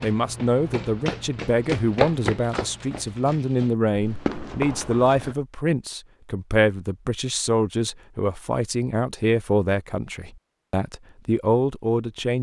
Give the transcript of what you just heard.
They must know that the wretched beggar who wanders about the streets of London in the rain leads the life of a prince compared with the British soldiers who are fighting out here for their country. That the old order changes.